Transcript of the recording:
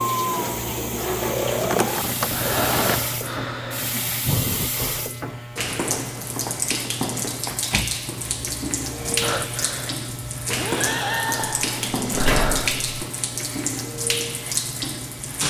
(no speech)